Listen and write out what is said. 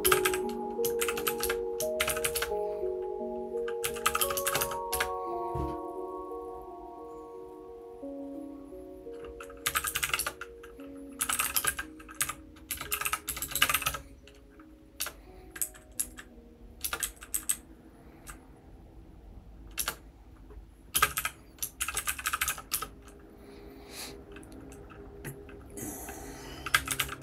(no speech)